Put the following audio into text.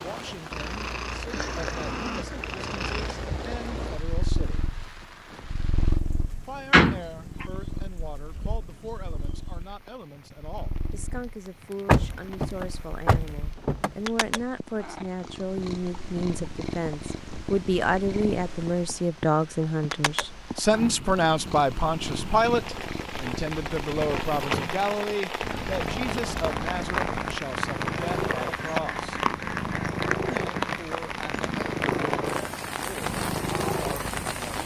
Washington, 6 of magnificent distances, and Federal City. Fire, air, earth, and water, called the 4 elements, are not elements at all. The skunk is a foolish, unresourceful animal, and were it not for its natural, unique means of defense, would be utterly at the mercy of dogs and hunters. Sentence pronounced by Pontius Pilate, intendant of the lower province of Galilee, that Jesus of Nazareth shall suffer death on a cross.